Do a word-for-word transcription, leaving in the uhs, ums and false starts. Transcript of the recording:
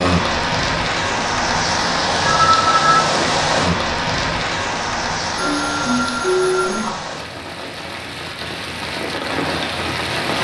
(no speech)